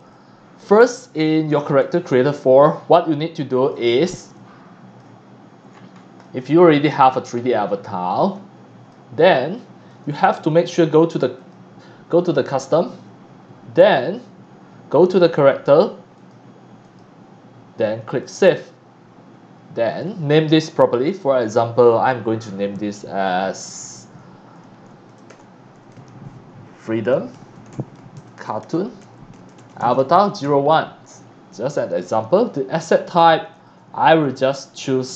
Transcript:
First, in your Character Creator 4, what you need to do is, if you already have a 3D avatar, then you have to make sure go to the custom, then go to the character, then click save. Then name this properly. For example, I'm going to name this as Freedom Cartoon Avatar 01. Just an example. The asset type, I will just choose